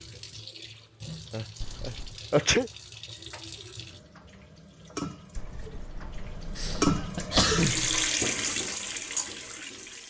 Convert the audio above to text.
Okay.